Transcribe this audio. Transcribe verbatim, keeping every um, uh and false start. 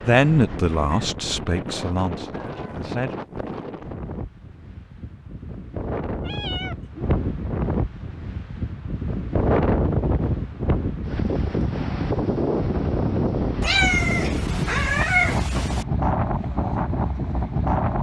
Then at the last spake Sir Lancelot, and said,